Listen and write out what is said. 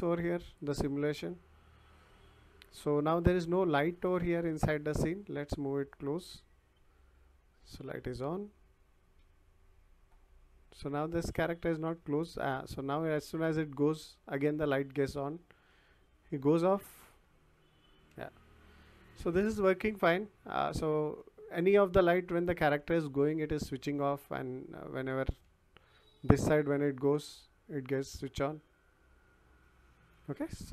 over here, the simulation. So now there is no light over here inside the scene. Let's move it close. So light is on. So now this character is not close. So now as soon as it goes, again the light gets on. It goes off. Yeah. So this is working fine. So any of the light when the character is going, it is switching off, and whenever this side when it goes, it gets switch on. Okay. So